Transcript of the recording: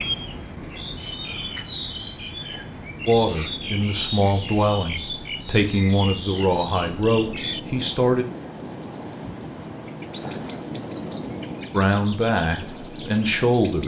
water in the small dwelling. Taking one of the rawhide ropes, he started round back and shoulders.